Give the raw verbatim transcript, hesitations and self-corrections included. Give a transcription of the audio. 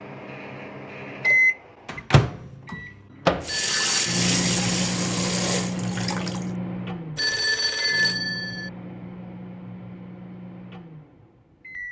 (no speech)